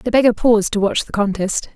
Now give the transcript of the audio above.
The beggar paused to watch the contest.